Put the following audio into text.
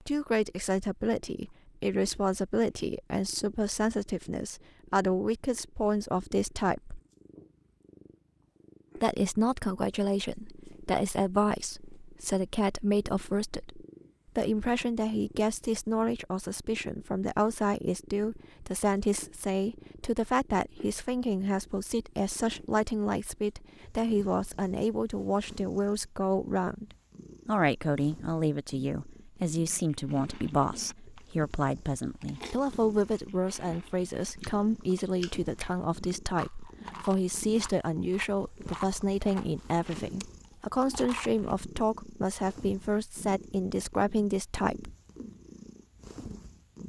Too great excitability, irresponsibility, and supersensitiveness are the weakest points of this type. "That is not congratulation, that is advice," said the cat made of worsted. The impression that he gets his knowledge or suspicion from the outside is due, the scientists say, to the fact that his thinking has proceeded at such lightning-like speed that he was unable to watch the wheels go round. "Alright, Cody, I'll leave it to you, as you seem to want to be boss," he replied pleasantly. Colorful, vivid words and phrases come easily to the tongue of this type, for he sees the unusual, the fascinating in everything. A constant stream of talk must have been first set in describing this type.